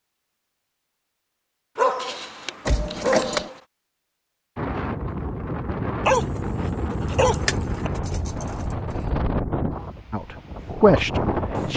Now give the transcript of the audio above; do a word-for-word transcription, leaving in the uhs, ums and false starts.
Out. Question.